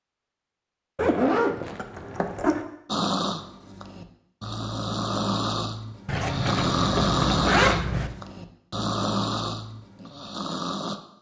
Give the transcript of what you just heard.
(no speech)